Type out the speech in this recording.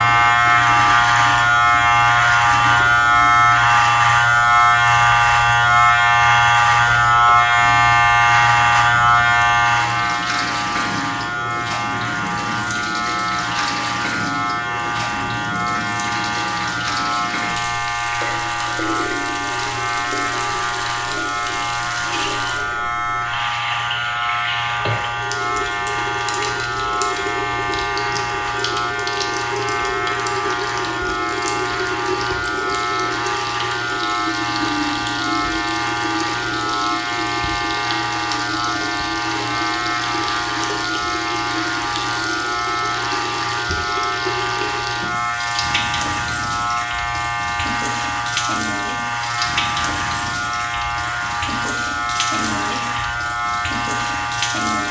(no speech)